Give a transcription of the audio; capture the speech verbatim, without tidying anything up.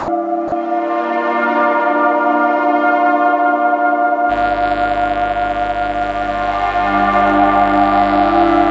(no speech)